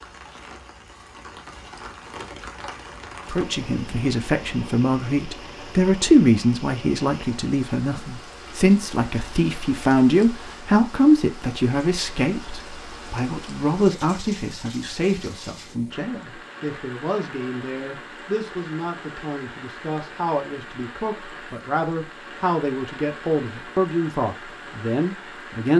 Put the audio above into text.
Reproaching him for his affection for Marguerite, there are 2 reasons why he is likely to leave her nothing. Since, like a thief, he found you, how comes it that you have escaped? By what robber's artifice have you saved yourself from jail? If there was game there, this was not the time to discuss how it was to be cooked, but rather how they were to get hold of it. Virgin thought. Then, again,